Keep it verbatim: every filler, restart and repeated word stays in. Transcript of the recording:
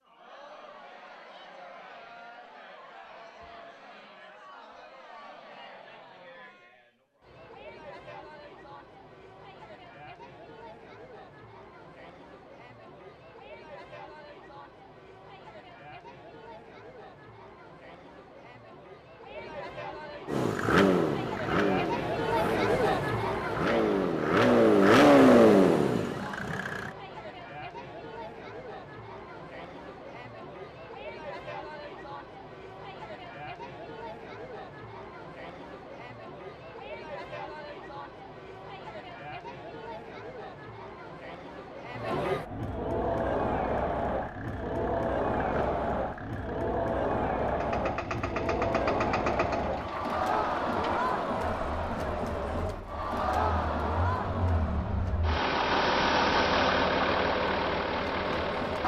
(no speech)